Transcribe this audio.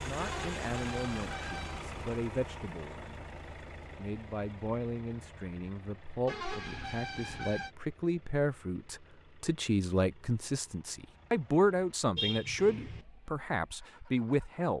Not an animal milk cheese, but a vegetable one, made by boiling and straining the pulp of the cactus-like prickly pear fruit to cheese-like consistency. I blurt out something that should, perhaps, be withheld